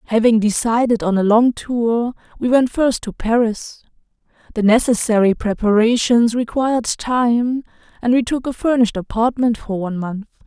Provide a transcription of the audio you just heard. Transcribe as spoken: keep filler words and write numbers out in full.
Having decided on a long tour, we went first to Paris. The necessary preparations required time, and we took a furnished apartment for one month.